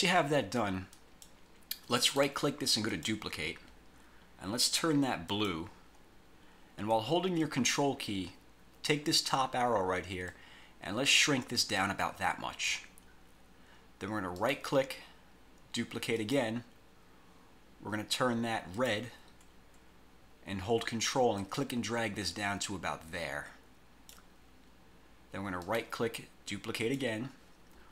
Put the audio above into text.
you have that done, let's right click this and go to duplicate, and let's turn that blue, and while holding your control key, take this top arrow right here and let's shrink this down about that much. Then we're going to right click, duplicate again, we're going to turn that red and hold control and click and drag this down to about there. Then we're going to right click, duplicate again,